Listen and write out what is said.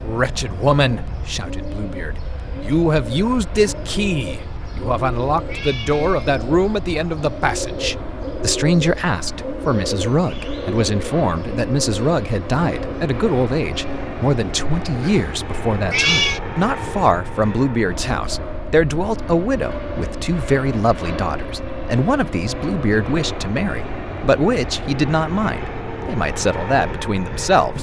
"Wretched woman," shouted Bluebeard, "you have used this key. You have unlocked the door of that room at the end of the passage." The stranger asked for Mrs. Rugg and was informed that Mrs. Rugg had died at a good old age, more than 20 years before that time. Not far from Bluebeard's house, there dwelt a widow with 2 very lovely daughters, and one of these Bluebeard wished to marry, but which he did not mind. They might settle that between themselves.